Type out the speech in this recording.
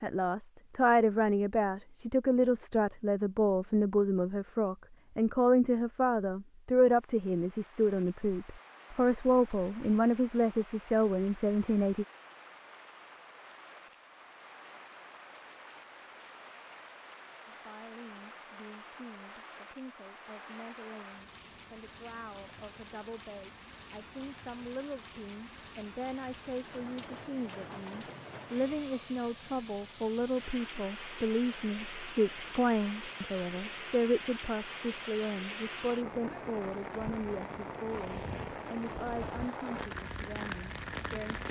At last, tired of running about, she took a little strut leather ball from the bosom of her frock, and calling to her father, threw it up to him as he stood on the poop. Horace Walpole, in one of his letters to Selwyn in 1780, violins being tuned, the tinkle of mandolins, and the growl of a double bass. I sing some little tune, and then I say for you to sing with me. Living is no trouble for little people, believe me, he exclaimed. However, Sir Richard passed swiftly on, with body bent forward as one in the act of falling, and with eyes unconscious of surroundings, staring